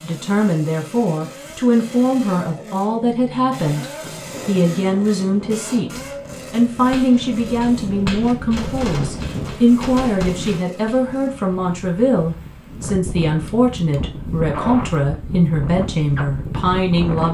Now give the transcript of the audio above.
Determined, therefore, to inform her of all that had happened, he again resumed his seat, and finding she began to be more composed, inquired if she had ever heard from Montraville since the unfortunate rencontre in her bedchamber. Pining love